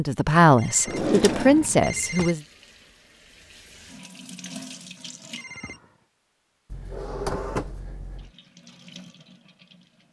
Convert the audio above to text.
to the palace with the princess, who was